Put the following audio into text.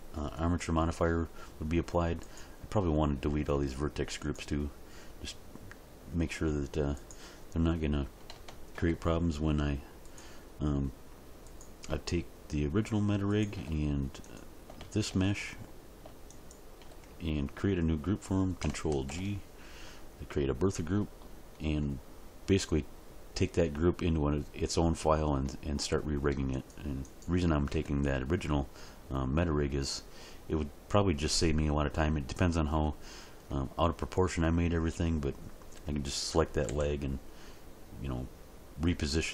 armature modifier would be applied. I probably want to delete all these vertex groups too. Just make sure that they're not going to create problems when I take the original meta-rig and this mesh and create a new group for them, Control G, to create a Bertha group, and basically take that group into its own file and start re-rigging it. And the reason I'm taking that original meta-rig is it would probably just save me a lot of time. It depends on how out of proportion I made everything, but I can just select that leg and, you know, reposition